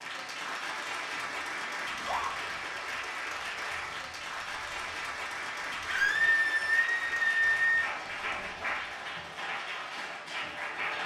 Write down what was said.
(no speech)